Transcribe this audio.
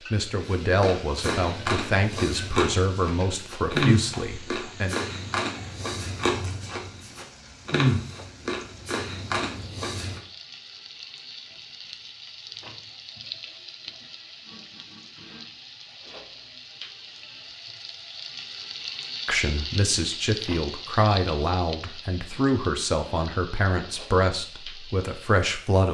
Mr. Waddell was about to thank his preserver most profusely, and Mrs. Chitfield cried aloud and threw herself on her parent's breast with a fresh flood of